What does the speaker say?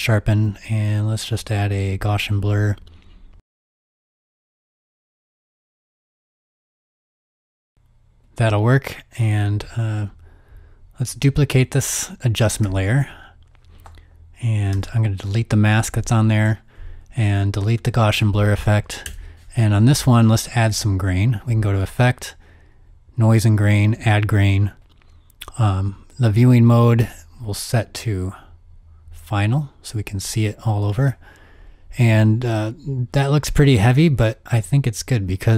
sharpen, and let's just add a Gaussian blur. That'll work, and let's duplicate this adjustment layer, and I'm going to delete the mask that's on there and delete the Gaussian blur effect. And on this one, let's add some grain. We can go to Effect, Noise and Grain, Add Grain. The viewing mode we'll set to Final so we can see it all over. And that looks pretty heavy, but I think it's good because